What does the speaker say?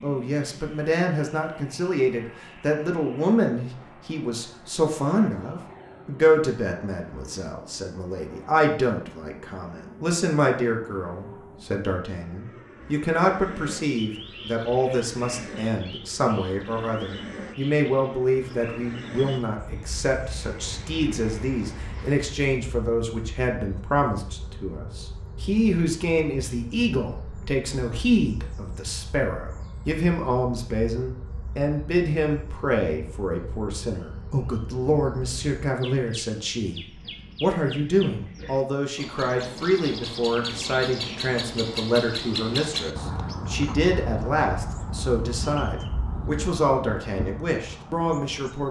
Oh, yes, but Madame has not conciliated that little woman he was so fond of. Go to bed, mademoiselle, said Milady. I don't like comment. Listen, my dear girl, said D'Artagnan. You cannot but perceive that all this must end some way or other. You may well believe that we will not accept such steeds as these in exchange for those which had been promised to us. He whose game is the eagle takes no heed of the sparrow. Give him alms, Bazin, and bid him pray for a poor sinner. Oh, good Lord, Monsieur Cavalier, said she. What are you doing? Although she cried freely before deciding to transmit the letter to her mistress, she did at last so decide, which was all D'Artagnan wished. Wrong, Monsieur Porthos.